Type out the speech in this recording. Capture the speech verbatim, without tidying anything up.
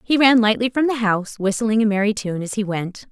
He ran lightly from the house, whistling a merry tune as he went.